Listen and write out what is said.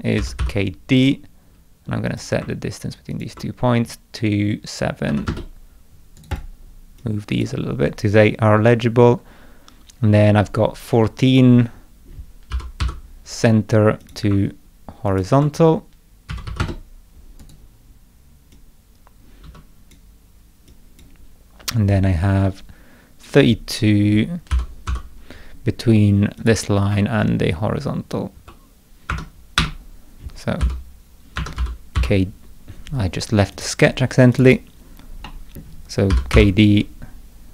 is KD, and I'm going to set the distance between these 2 points to 7. Move these a little bit so they are legible. And then I've got 14 center to horizontal. And then I have 32 between this line and the horizontal. So, okay, I just left the sketch accidentally. So KD